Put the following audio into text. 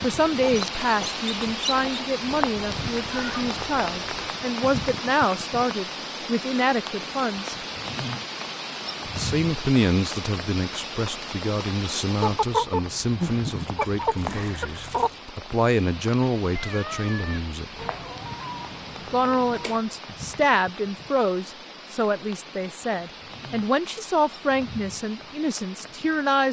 For some days past he had been trying to get money enough to return to his child, and was but now started, with inadequate funds. The same opinions that have been expressed regarding the sonatas and the symphonies of the great composers apply in a general way to their chamber music. Goneril at once stabbed and froze, so at least they said, and when she saw frankness and innocence tyrannized